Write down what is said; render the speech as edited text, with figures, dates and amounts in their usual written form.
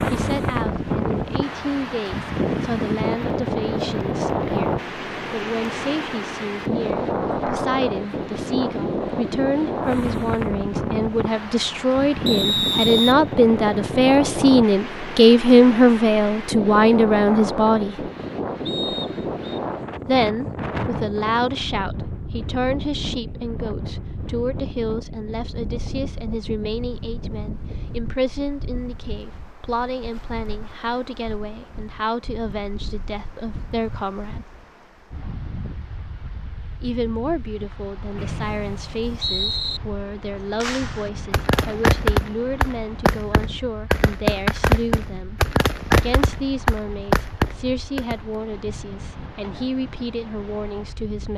He set out, and in 18 days saw the land of the Phaeacians appear. But when safety seemed near, Poseidon, the sea god, returned from his wanderings and would have destroyed him had it not been that a fair sea nymph gave him her veil to wind around his body. Then, with a loud shout, he turned his sheep and goats toward the hills and left Odysseus and his remaining 8 men imprisoned in the cave, plotting and planning how to get away and how to avenge the death of their comrade. Even more beautiful than the sirens' faces were their lovely voices, by which they lured men to go on shore and there slew them. Against these mermaids, Circe had warned Odysseus, and he repeated her warnings to his men.